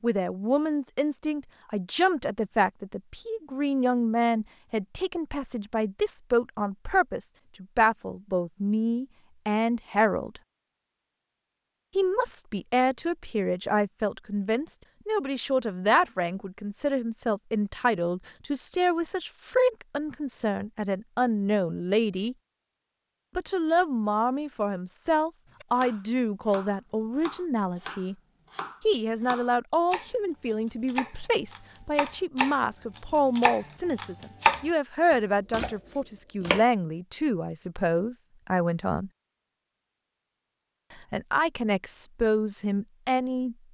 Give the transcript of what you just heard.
With a woman's instinct I jumped at the fact that the pea-green young man had taken passage by this boat on purpose to baffle both me and Harold. He must be heir to a peerage, I felt convinced. Nobody short of that rank would consider himself entitled to stare with such frank unconcern at an unknown lady. But to love Marmee for himself, I do call that originality. He has not allowed all human feeling to be replaced by a cheap mask of Pall Mall cynicism. You have heard about Dr. Fortescue Langley, too, I suppose, I went on. And I can expose him any